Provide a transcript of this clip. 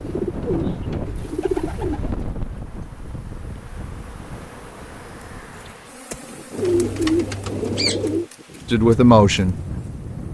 With emotion.